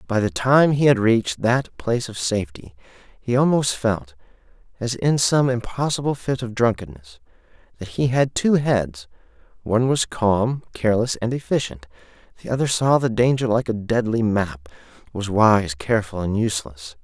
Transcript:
By the time he had reached that place of safety, he almost felt, as in some impossible fit of drunkenness, that he had two heads. One was calm, careless, and efficient. The other saw the danger like a deadly map, was wise, careful, and useless.